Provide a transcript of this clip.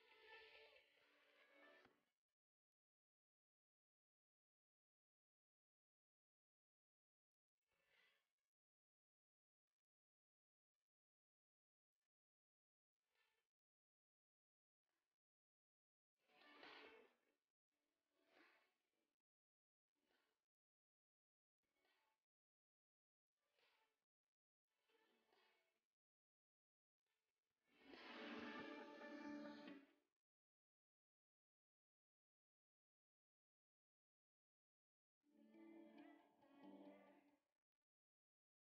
(no speech)